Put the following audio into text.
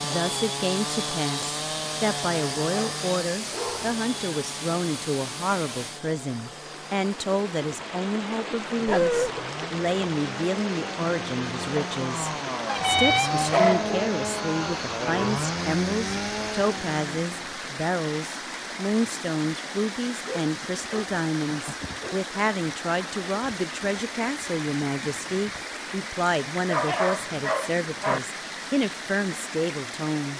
Thus it came to pass that by a royal order the hunter was thrown into a horrible prison and told that his only hope of release lay in revealing the origin of his riches. Steps were strewn carelessly with the finest emeralds, topazes, beryls, moonstones, rubies, and crystal diamonds. "With having tried to rob the treasure castle, Your Majesty," replied one of the horse-headed servitors in a firm, stable tone.